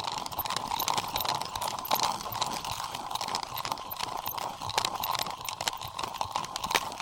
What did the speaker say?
(no speech)